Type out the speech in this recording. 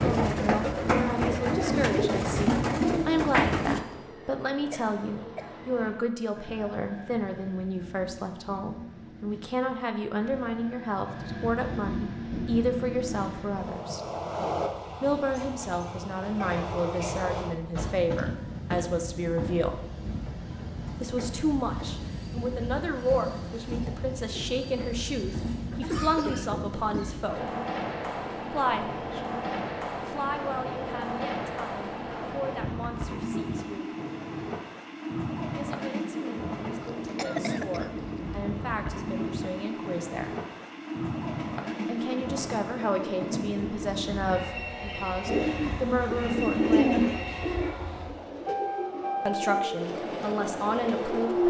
You're so discouraged, I see. I am glad of that. But let me tell you, you are a good deal paler and thinner than when you first left home, and we cannot have you undermining your health to hoard up money, either for yourself or others. Milburn himself was not unmindful of this argument in his favor, as was to be revealed. This was too much, and with another roar which made the princess shake in her shoes, he flung himself upon his foe. Fly, fly while you have yet time, before that monster sees you. As it minutes and minutes, he is going to the store, and in fact has been pursuing inquiries there. And can you discover how it came to be in the possession of, the murderer of Thornton Lane? Construction, unless on an approved